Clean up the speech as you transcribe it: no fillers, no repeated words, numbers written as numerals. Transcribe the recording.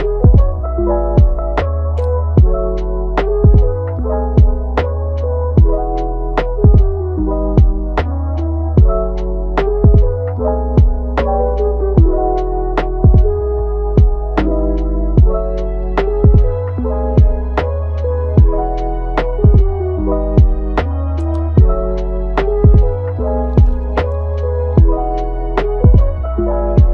(no speech)